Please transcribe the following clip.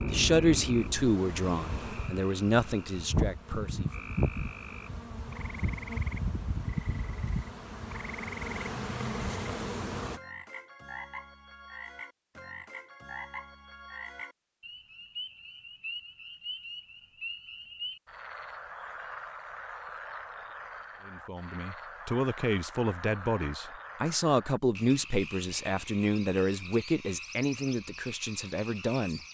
The shutters here too were drawn, and there was nothing to distract Percy from informed me. 2 other caves full of dead bodies. I saw a couple of newspapers this afternoon that are as wicked as anything that the Christians have ever done.